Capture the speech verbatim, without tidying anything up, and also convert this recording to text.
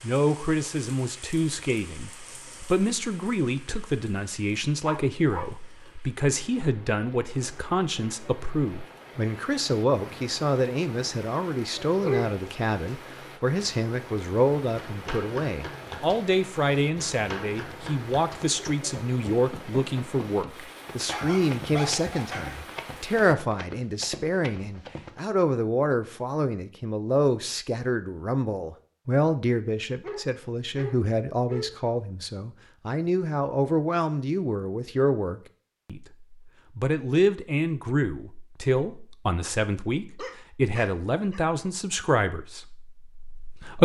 No criticism was too scathing, but Mister Greeley took the denunciations like a hero, because he had done what his conscience approved. When Chris awoke, he saw that Amos had already stolen out of the cabin, where his hammock was rolled up and put away. All day Friday and Saturday, he walked the streets of New York looking for work. The scream came a second time. Terrified and despairing, and out over the water following it came a low, scattered rumble. "Well, dear Bishop," said Felicia, who had always called him so, "I knew how overwhelmed you were with your work." But it lived and grew, till, on the seventh week, it had eleven thousand subscribers.